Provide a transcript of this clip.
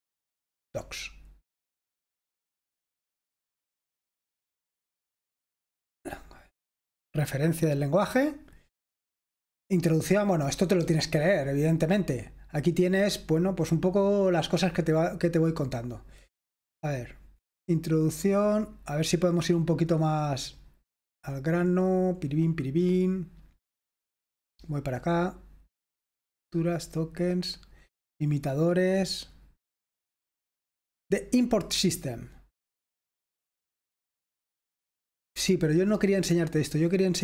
docs. Referencia del lenguaje. Introducción, bueno, esto te lo tienes que leer, evidentemente. Aquí tienes, bueno, pues un poco las cosas que te voy contando. A ver, introducción, a ver si podemos ir un poquito más al grano, piribín, piribín. Voy para acá. Estructuras, tokens, limitadores. The import system. Sí, pero yo no quería enseñarte esto, yo quería enseñarte